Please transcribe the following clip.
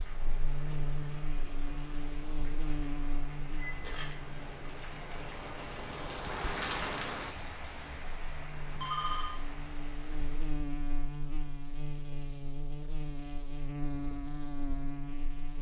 (no speech)